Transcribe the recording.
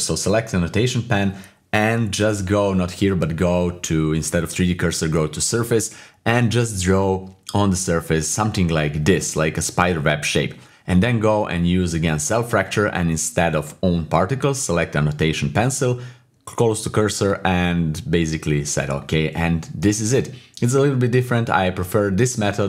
So select annotation pen and just go, not here, but go to, instead of 3D cursor, go to surface and just draw on the surface something like this, like a spider web shape. And then go and use again cell fracture, and instead of on particles, select annotation pencil, close to cursor, and basically set OK. And this is it. It's a little bit different. I prefer this method